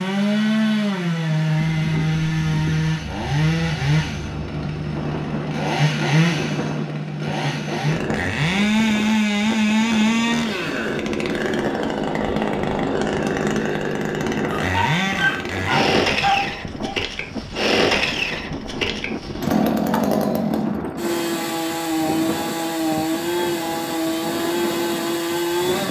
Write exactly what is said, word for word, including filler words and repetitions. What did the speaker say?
(no speech)